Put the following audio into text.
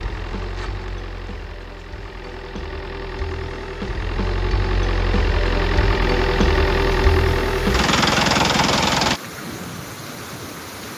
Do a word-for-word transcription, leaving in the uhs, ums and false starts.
(no speech)